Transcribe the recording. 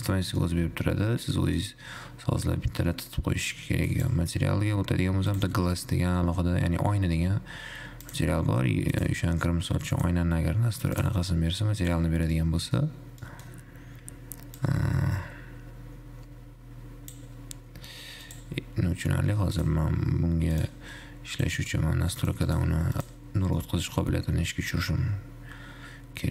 Avtomatik o'zi berib turadi. Siz o'zingiz sozlab bittalab tutib qo'yish kerak. Materialga o'tadigan bo'lsam, bitta glass degan alohida, ya'ni oyna degan material bor. O'shankir misol uchun oynani agar nastur anaqasini bersa, materialni beradigan bo'lsa, tushunarli. Hozir men bunga ishlash uchun nastroykadan uni nur o'tkazish qobiliyatini ishga tushirishim